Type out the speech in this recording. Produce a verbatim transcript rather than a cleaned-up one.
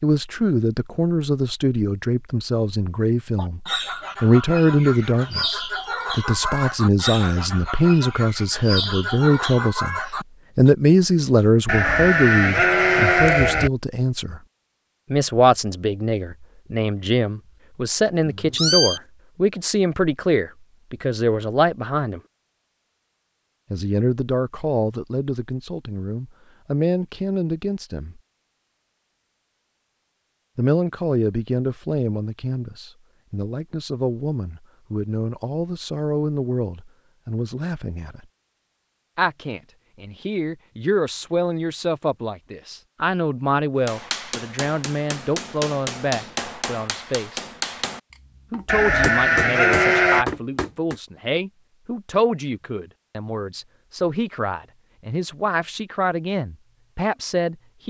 It was true that the corners of the studio draped themselves in gray film and retired into the darkness, that the spots in his eyes and the pains across his head were very troublesome, and that Maisie's letters were hard to read and harder still to answer. Miss Watson's big nigger, named Jim, was sitting in the kitchen door. We could see him pretty clear, because there was a light behind him. As he entered the dark hall that led to the consulting room, a man cannoned against him. The melancholia began to flame on the canvas, in the likeness of a woman who had known all the sorrow in the world and was laughing at it. I can't, and here you're a-swelling yourself up like this. I knowed mighty well that a drowned man don't float on his back, but on his face. Who told you you might meddle with such highfalutin foolishness, hey? Who told you you could? Them words. So he cried, and his wife, she cried again. Pap said he